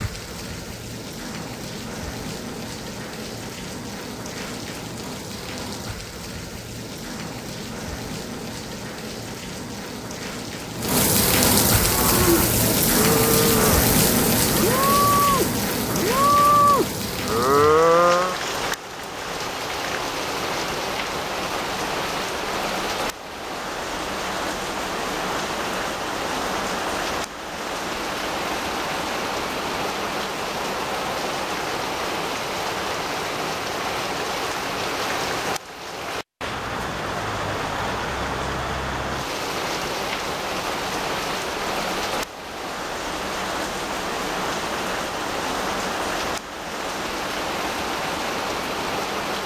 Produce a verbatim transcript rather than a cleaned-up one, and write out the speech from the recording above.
(no speech)